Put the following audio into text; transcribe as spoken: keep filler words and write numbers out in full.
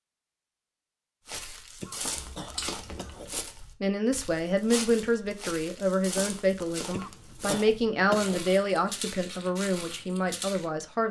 and in this way had Midwinter's victory over his own fatalism, by making Alan the daily occupant of a room which he might otherwise hardly